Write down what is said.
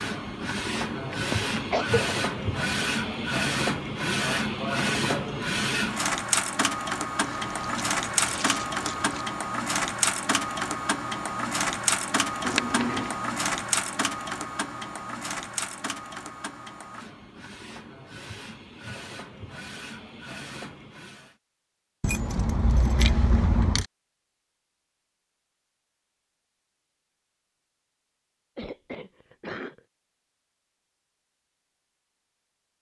(no speech)